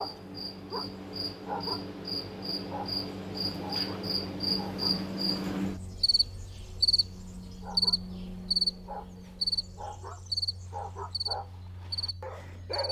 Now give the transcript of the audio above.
(no speech)